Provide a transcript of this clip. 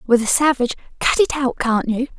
with a savage, cut it out, can't you?